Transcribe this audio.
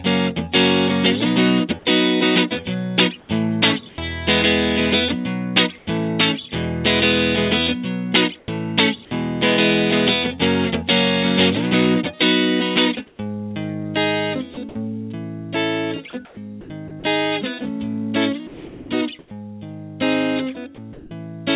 (no speech)